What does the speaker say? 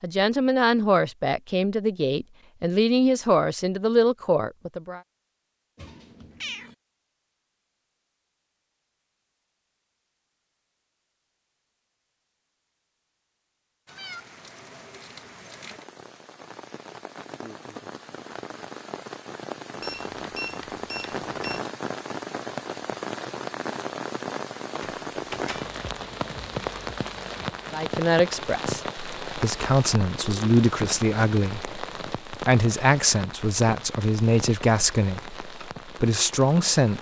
A gentleman on horseback came to the gate, and leading his horse into the little court with the bride. I cannot express. His countenance was ludicrously ugly, and his accent was that of his native Gascony, but his strong scent